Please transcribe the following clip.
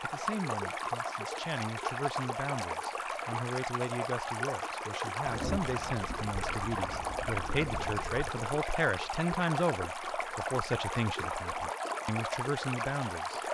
At the same moment, Constance Channing was traversing the boundaries, on her way to Lady Augusta York's, where she had, some days since, commenced her duties. Would have paid the church rate for the whole parish 10 times over, before such a thing should have happened. She was traversing the boundaries,